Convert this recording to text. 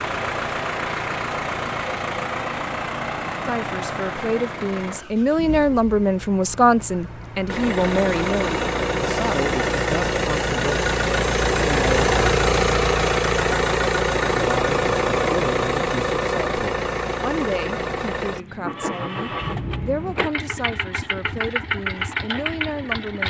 Cyphers for a plate of beans, a millionaire lumberman from Wisconsin, and he will marry Millie. The saddle is the best part of the rope. One day, concluded Kraft solemnly, there will come to Cyphers for a plate of beans a millionaire lumberman